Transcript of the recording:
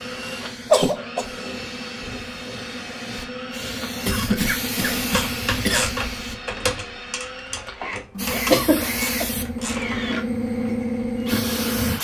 (no speech)